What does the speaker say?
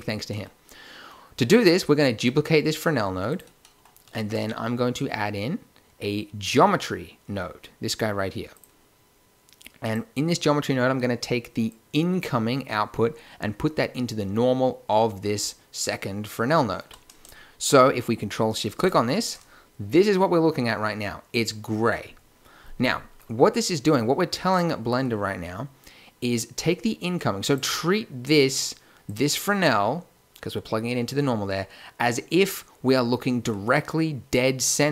thanks to him. To do this, we're going to duplicate this Fresnel node, and then I'm going to add in a geometry node, this guy right here. And in this geometry node, I'm going to take the incoming output and put that into the normal of this second Fresnel node. So if we Control-Shift-Click on this, this is what we're looking at right now. It's gray. Now, what this is doing, what we're telling Blender right now, is take the incoming. So treat this Fresnel, because we're plugging it into the normal there, as if we are looking directly dead center